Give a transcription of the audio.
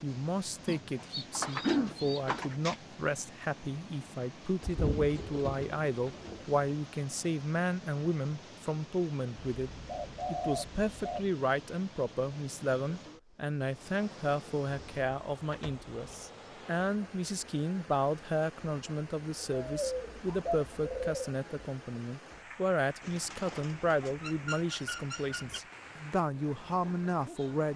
You must take it, Hipsy, for I could not rest happy if I put it away to lie idle, while we can save men and women from torment with it. It was perfectly right and proper, Miss Levin, and I thanked her for her care of my interests. And Mrs. Keene bowed her acknowledgment of the service with a perfect castanet accompaniment, whereat Miss Cotton bridled with malicious complacency. "Done you harm enough already.